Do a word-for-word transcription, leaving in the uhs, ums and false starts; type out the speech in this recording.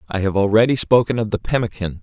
I have already spoken of the pemmican.